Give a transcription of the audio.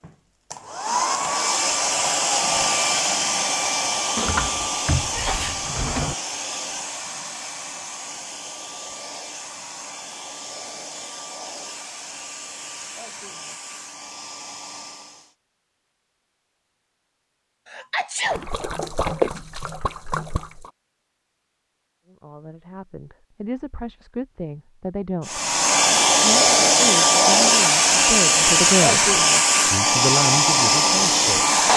All that had happened. It is a precious good thing that they don't. To the land of little